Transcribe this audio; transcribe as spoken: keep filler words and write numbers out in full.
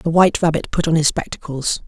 The White Rabbit put on his spectacles.